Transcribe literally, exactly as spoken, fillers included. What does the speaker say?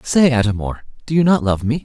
Say, Atamor, do you not love me?